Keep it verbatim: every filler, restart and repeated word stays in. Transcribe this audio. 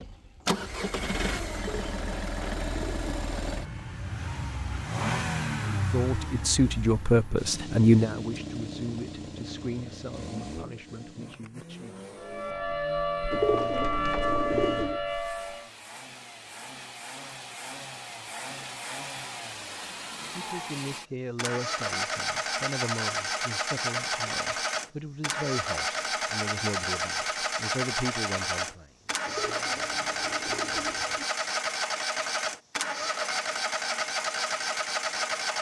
Thought it suited your purpose, and you now wish to resume it to screen yourself from the punishment which you richly. Keep in this here lower stand fan, never mind, you settle up tomorrow. But it was very hot, and there was nobody about, and so the people went on playing.